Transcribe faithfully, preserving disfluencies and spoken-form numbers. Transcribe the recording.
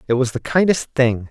It was the kindest thing.